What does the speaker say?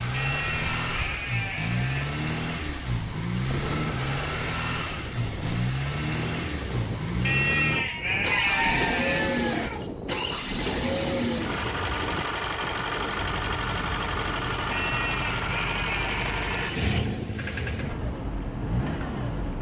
(no speech)